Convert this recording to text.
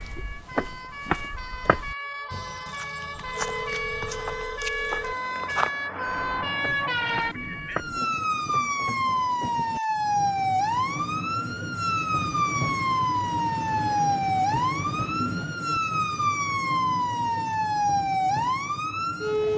(no speech)